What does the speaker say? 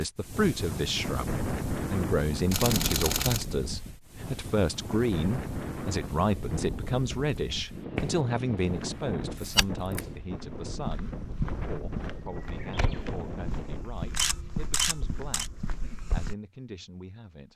the fruit of this shrub and grows in bunches or clusters. At first green, as it ripens it becomes reddish, until having been exposed for some time to the heat of the sun, or probably having before perfectly ripe, it becomes black, as in the condition we have it.